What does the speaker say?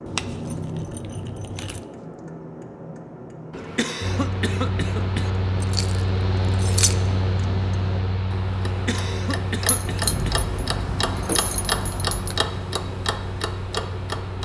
(no speech)